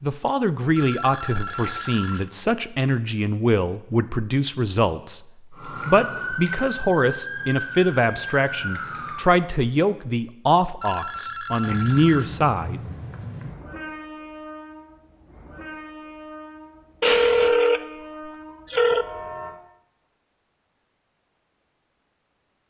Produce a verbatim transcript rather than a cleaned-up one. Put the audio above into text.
The Father Greeley ought to have foreseen that such energy and will would produce results, but because Horace, in a fit of abstraction, tried to yoke the off ox on the near side,